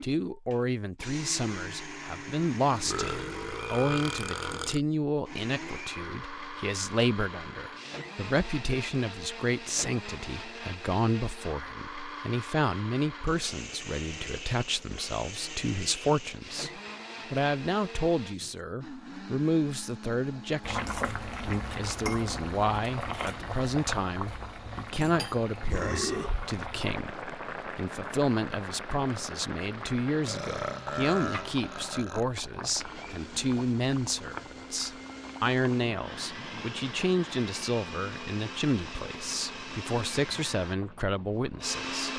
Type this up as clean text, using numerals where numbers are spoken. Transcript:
2 or even 3 summers have been lost to him, owing to the continual inquietude he has labored under. The reputation of his great sanctity had gone before him, and he found many persons ready to attach themselves to his fortunes. What I have now told you, sir, removes the third objection, and is the reason why, at the present time, he cannot go to Paris to the king. In fulfillment of his promises made 2 years ago, he only keeps 2 horses and 2 men-servants, iron nails, which he changed into silver in the chimney place, before 6 or 7 credible witnesses.